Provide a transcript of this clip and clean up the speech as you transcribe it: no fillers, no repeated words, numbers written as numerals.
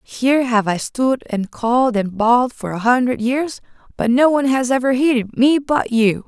Here have I stood and called and bawled for 100 years, but no one has ever heeded me but you.